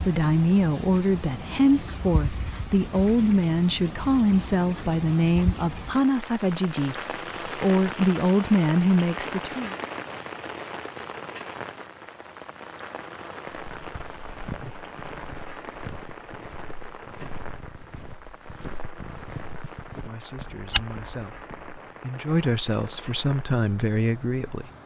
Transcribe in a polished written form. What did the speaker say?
The Daimio ordered that henceforth the old man should call himself by the name of Hanasaka Jiji, or the old man who makes the tree. My sisters and myself enjoyed ourselves for some time very agreeably.